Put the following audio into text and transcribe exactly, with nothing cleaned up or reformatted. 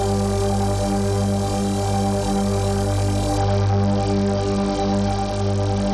(no speech)